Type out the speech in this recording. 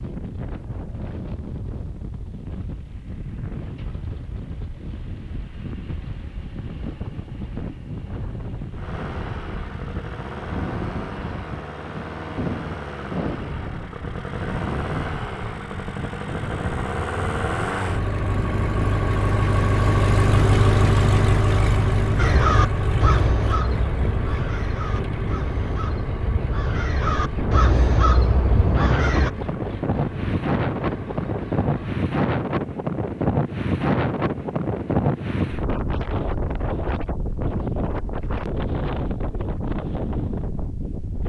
(no speech)